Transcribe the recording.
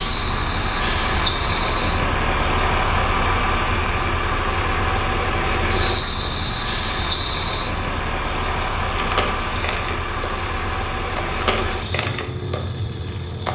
(no speech)